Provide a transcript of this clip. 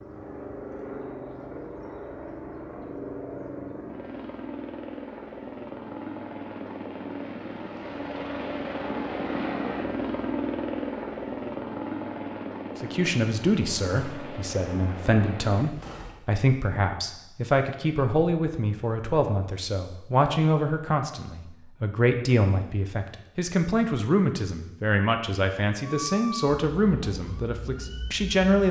"Execution of his duty, sir," he said in an offended tone. "I think, perhaps, if I could keep her wholly with me for a twelvemonth or so, watching over her constantly, a great deal might be effected." "His complaint was rheumatism, very much, as I fancy, the same sort of rheumatism that afflicts—" "She generally